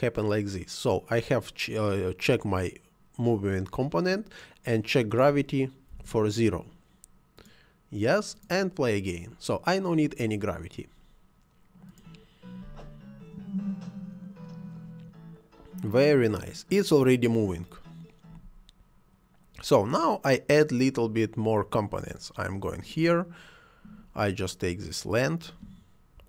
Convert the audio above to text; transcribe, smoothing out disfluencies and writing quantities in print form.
happen like this. So I have check my movement component and check gravity for 0. Yes, and play again. So I don't need any gravity. Very nice. It's already moving. So now I add little bit more components. I'm going here. I just take this length,